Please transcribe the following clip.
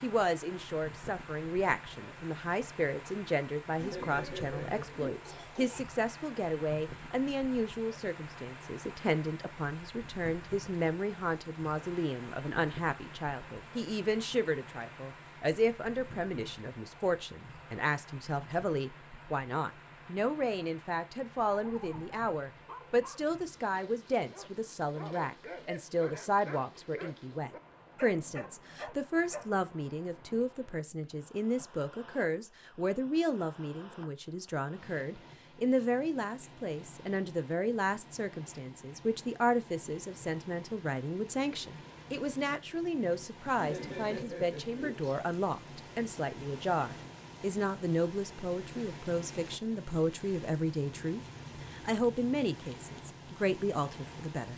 He was, in short, suffering reaction from the high spirits engendered by his cross Channel exploits, his successful getaway, and the unusual circumstances attendant upon his return to this memory haunted mausoleum of an unhappy childhood. He even shivered a trifle, as if under premonition of misfortune, and asked himself heavily, why not? No rain, in fact, had fallen within the hour, but still the sky was dense with a sullen wrack, and still the sidewalks were inky wet. For instance, the first love meeting of two of the personages in this book occurs, where the real love meeting from which it is drawn occurred, in the very last place and under the very last circumstances which the artifices of sentimental writing would sanction. It was naturally no surprise to find his bedchamber door unlocked and slightly ajar. Is not the noblest poetry of prose fiction the poetry of everyday truth? I hope in many cases greatly altered for the better.